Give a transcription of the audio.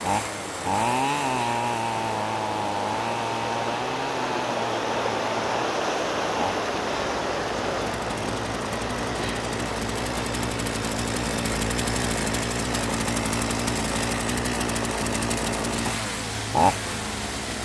(no speech)